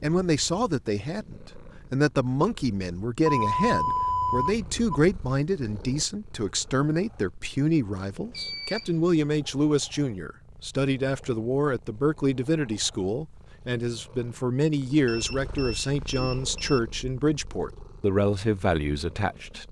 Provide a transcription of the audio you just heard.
And when they saw that they hadn't, and that the monkey men were getting ahead, were they too great-minded and decent to exterminate their puny rivals? Captain William H. Lewis, Jr. studied after the war at the Berkeley Divinity School and has been for many years rector of St. John's Church in Bridgeport. The relative values attached